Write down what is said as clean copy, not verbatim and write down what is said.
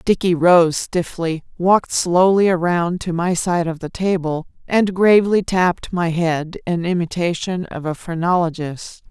Dickie rose stiffly, walked slowly around to my side of the table, and gravely tapped my head in imitation of a phrenologist.